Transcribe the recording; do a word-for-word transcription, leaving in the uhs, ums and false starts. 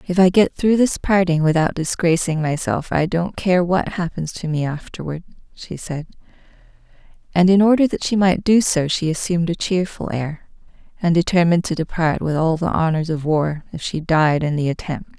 If I get through this parting without disgracing myself, I don't care what happens to me afterward, she said. And in order that she might do so, she assumed a cheerful air, and determined to depart with all the honours of war if she died in the attempt.